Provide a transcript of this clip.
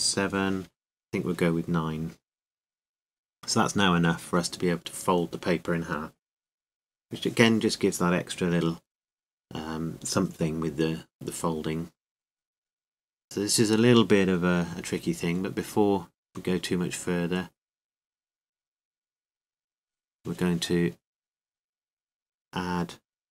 7. I think we'll go with 9. So that's now enough for us to be able to fold the paper in half, which again just gives that extra little something with the folding. So this is a little bit of a tricky thing, but before we go too much further, we're going to add